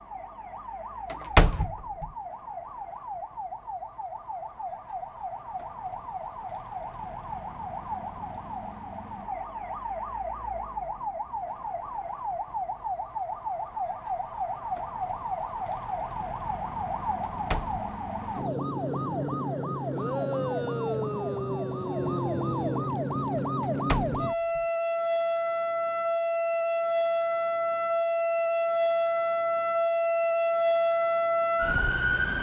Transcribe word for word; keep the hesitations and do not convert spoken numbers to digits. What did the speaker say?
(no speech)